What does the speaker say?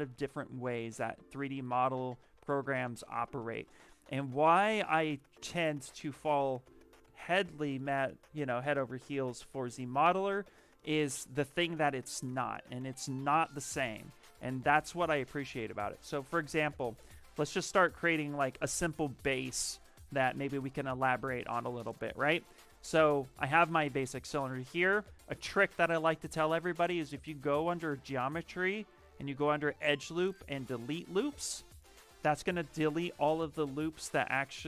of different ways that 3D model programs operate, and why I tend to fall head over heels for ZModeler is the thing that it's not, and it's not the same, and that's what I appreciate about it. So for example, let's just start creating like a simple base that maybe we can elaborate on a little bit, right? So I have my basic cylinder here. A trick that I like to tell everybody is if you go under geometry and you go under edge loop and delete loops, that's going to delete all of the loops that actually